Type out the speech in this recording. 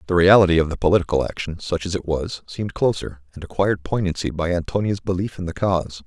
The reality of the political action, such as it was, seemed closer, and acquired poignancy by Antonia's belief in the cause.